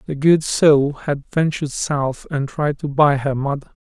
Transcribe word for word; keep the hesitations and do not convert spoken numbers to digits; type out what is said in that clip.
The good soul had ventured south and tried to buy her mother.